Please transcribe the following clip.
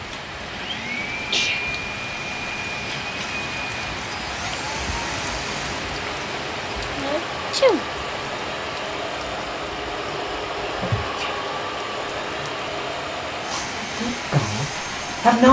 Shoo. Have no